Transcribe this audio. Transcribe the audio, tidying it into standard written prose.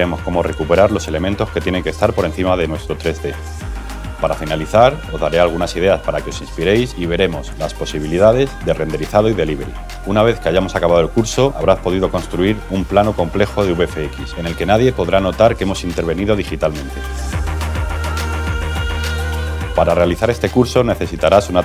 Vemos cómo recuperar los elementos que tienen que estar por encima de nuestro 3D. Para finalizar, os daré algunas ideas para que os inspiréis y veremos las posibilidades de renderizado y delivery. Una vez que hayamos acabado el curso, habrás podido construir un plano complejo de VFX, en el que nadie podrá notar que hemos intervenido digitalmente. Para realizar este curso necesitarás una